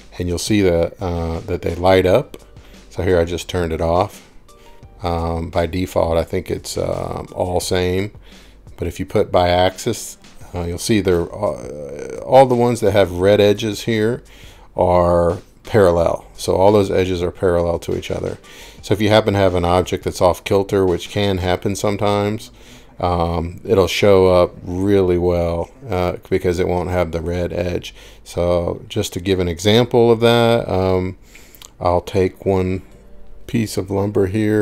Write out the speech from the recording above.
and you'll see that they light up. So here I just turned it off. By default, I think it's all same, but if you put by axis, you'll see they're all the ones that have red edges here are parallel. So all those edges are parallel to each other. So if you happen to have an object that's off kilter, which can happen sometimes, it'll show up really well because it won't have the red edge. So just to give an example of that, I'll take one piece of lumber here.